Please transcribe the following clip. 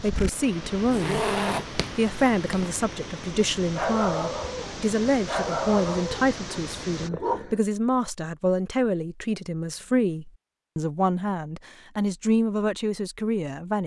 They proceed to Rome. The affair becomes the subject of judicial inquiry. It is alleged that the boy was entitled to his freedom because his master had voluntarily treated him as free. Of one hand, and his dream of a virtuoso's career vanished.